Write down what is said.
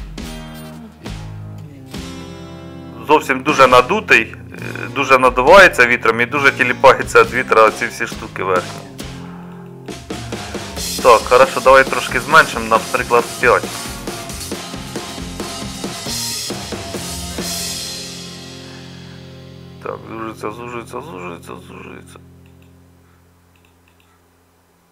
Зовсім дуже надутий, дуже надувається вітром і дуже тіліпається від вітра ці всі штуки верхні. Так, хорошо, давай трошки зменшимо, наприклад, 5. Так, зужується.